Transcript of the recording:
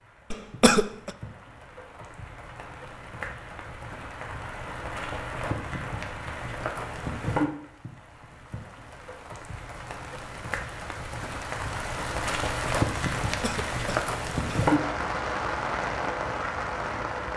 (no speech)